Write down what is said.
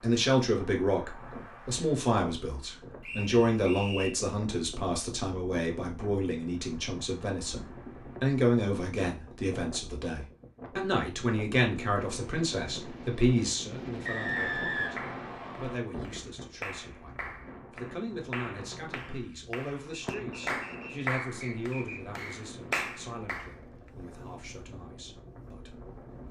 In the shelter of a big rock, a small fire was built, and during their long waits the hunters passed the time away by broiling and eating chunks of venison, and in going over again the events of the day. At night, when he again carried off the princess, the peas certainly fell out of their pocket, but they were useless to trace him by. The cunning little man had scattered peas all over the streets. He did everything he ordered without resistance, silently, and with half-shut eyes.